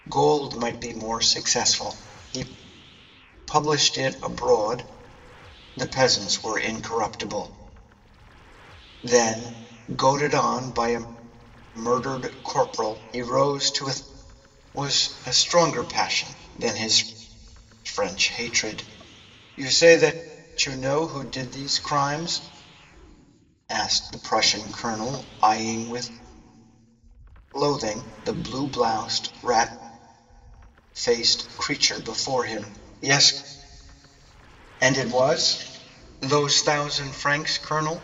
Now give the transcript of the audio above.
gold might be more successful. He published it abroad. The peasants were incorruptible. Then, goaded on by a murdered corporal, he rose to was a stronger passion than his French hatred. You say that you know who did these crimes? Asked the Prussian colonel, eyeing with loathing the blue-bloused, rat-faced creature before him. Yes, and it was? Those 1,000 francs, Colonel?